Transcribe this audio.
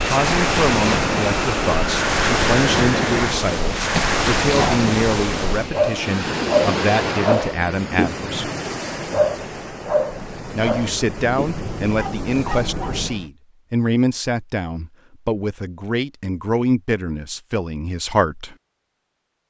Pausing for a moment to collect her thoughts, she plunged into the recital, her tale being merely a repetition of that given to Adam Adams. "Now you sit down and let the inquest proceed." And Raymond sat down, but with a great and growing bitterness filling his heart.